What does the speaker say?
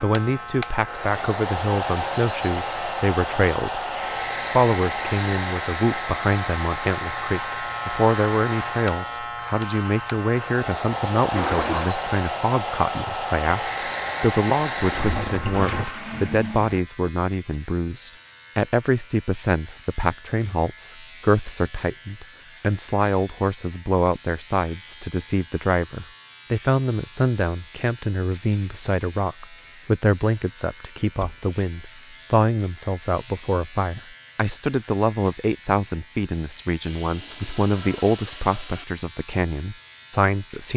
But when these two packed back over the hills on snowshoes, they were trailed. Followers came in with a whoop behind them on Antler Creek. Before there were any trails, how did you make your way here to hunt the mountain goat when this kind of fog caught you? I asked. Though the logs were twisted and warped, the dead bodies were not even bruised. At every steep ascent, the pack train halts, girths are tightened, and sly old horses blow out their sides to deceive the driver. They found them at sundown, camped in a ravine beside a rock, with their blankets up to keep off the wind, thawing themselves out before a fire. I stood at the level of 8,000 feet in this region once with one of the oldest prospectors of the canyon. Signs that